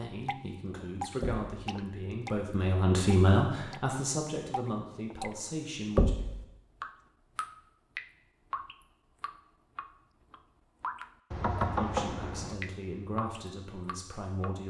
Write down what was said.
He concludes, regard the human being, both male and female, as the subject of a monthly pulsation which... function accidentally engrafted upon this primordial